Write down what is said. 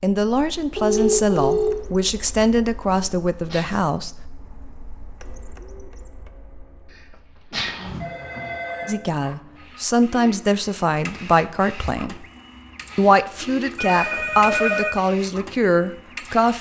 In the large and pleasant salon, which extended across the width of the house, sometimes diversified by cart plane. White fluted cap offered the colors liqueur, coffee,